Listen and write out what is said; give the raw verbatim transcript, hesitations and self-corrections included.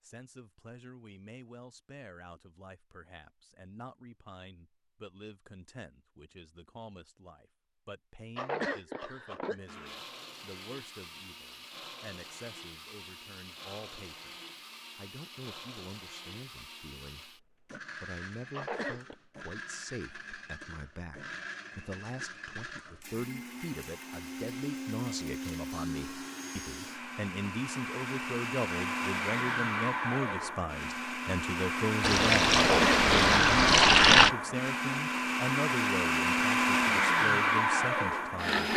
sense of pleasure we may well spare out of life perhaps, and not repine, but live content, which is the calmest life. But pain is perfect misery, the worst of evils, and excesses overturn all patience. I don't know if you will understand my feeling, but I never felt quite safe at my back. With the last twenty or thirty feet of it, a deadly nausea came upon me. An indecent overthrow doubled would render them yet more despised, and to their foes around. The of Seraphim, another way impacted to explode their second time.